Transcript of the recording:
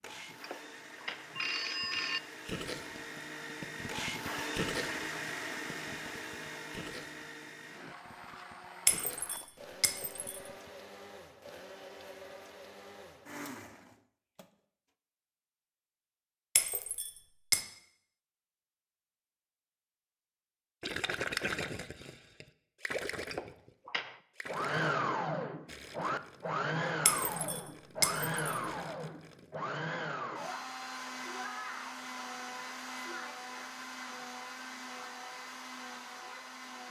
(no speech)